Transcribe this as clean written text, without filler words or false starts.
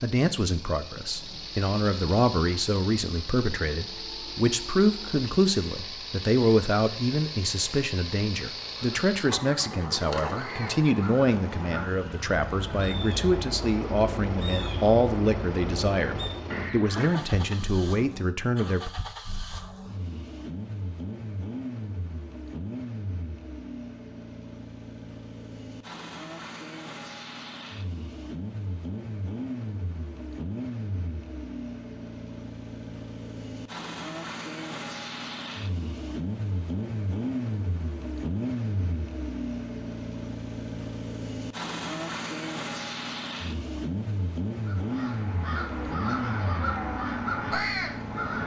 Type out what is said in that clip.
A dance was in progress in honor of the robbery so recently perpetrated, which proved conclusively that they were without even a suspicion of danger. The treacherous Mexicans, however, continued annoying the commander of the trappers by gratuitously offering the men all the liquor they desired. It was their intention to await the return of their